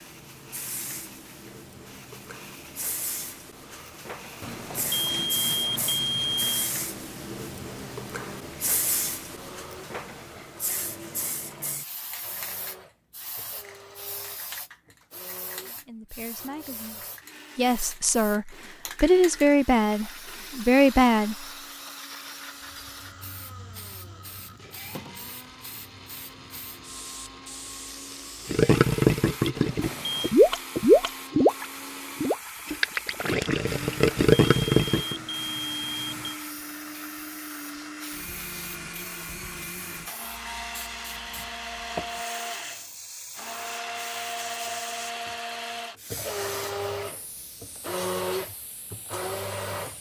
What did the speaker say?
In the Paris magazine. Yes, sir, but it is very bad. Very bad.